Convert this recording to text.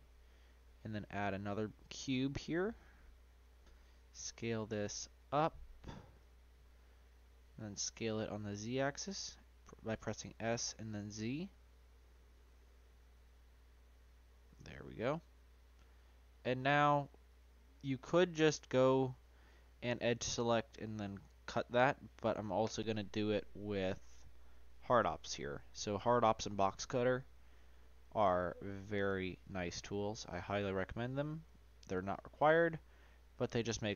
and then add another cube here. Scale this up, and then scale it on the z-axis by pressing S and then Z. There we go. And now you could just go and edge select and then cut that, but I'm also going to do it with hard ops here. So hard ops and box cutter are very nice tools. I highly recommend them. They're not required, but they just make